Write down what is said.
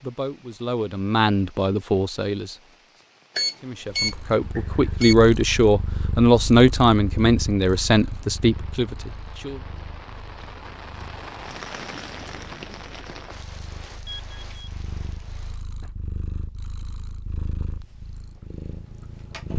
The boat was lowered and manned by the 4 sailors. Timoshev and Prokop were quickly rowed ashore and lost no time in commencing their ascent of the steep acclivity.